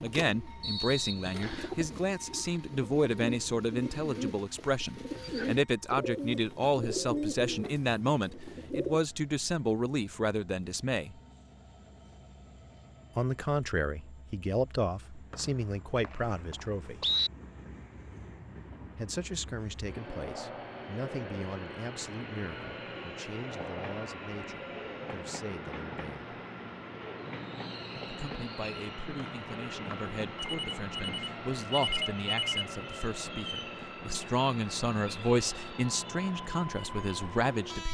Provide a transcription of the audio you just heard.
Again, embracing Lanyard, his glance seemed devoid of any sort of intelligible expression, and if its object needed all his self-possession in that moment, it was to dissemble relief rather than dismay. On the contrary, he galloped off, seemingly quite proud of his trophy. Had such a skirmish taken place, nothing beyond an absolute miracle or change of the laws of nature could have saved the little band. Accompanied by a pretty inclination of her head toward the Frenchman, was lost in the accents of the first speaker, a strong and sonorous voice in strange contrast with his ravaged appearance.